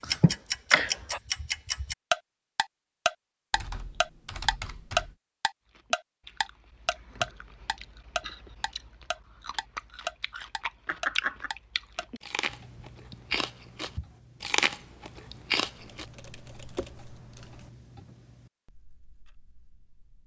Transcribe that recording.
(no speech)